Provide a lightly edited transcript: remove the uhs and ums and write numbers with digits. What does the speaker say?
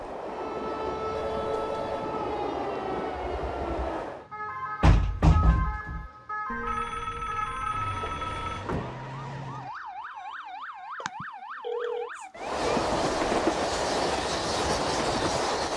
(no speech)